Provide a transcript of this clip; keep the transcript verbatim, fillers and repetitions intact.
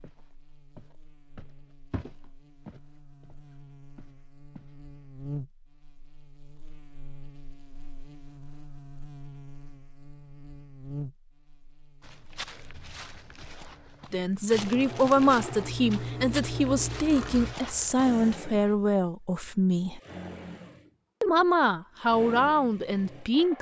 Then that grief overmastered him, and that he was taking a silent farewell of me. "Mamma, how round and pink